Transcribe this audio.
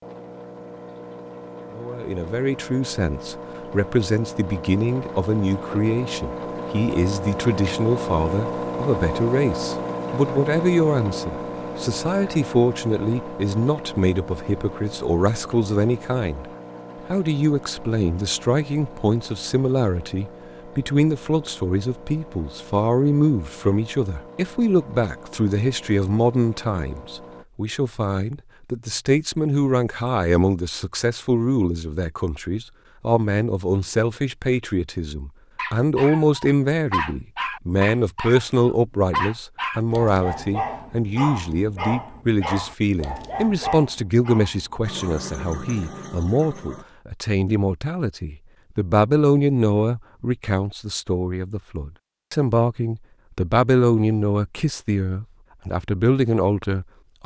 Noah, in a very true sense, represents the beginning of a new creation. He is the traditional father of a better race. But whatever your answer, society, fortunately, is not made up of hypocrites or rascals of any kind. How do you explain the striking points of similarity between the flood stories of peoples far removed from each other? If we look back through the history of modern times, we shall find that the statesmen who rank high among the successful rulers of their countries are men of unselfish patriotism, and almost invariably men of personal uprightness and morality, and usually of deep religious feeling. In response to Gilgamesh's question as to how he, a mortal, attained immortality, the Babylonian Noah recounts the story of the flood. Disembarking, the Babylonian Noah kissed the earth, and after building an altar,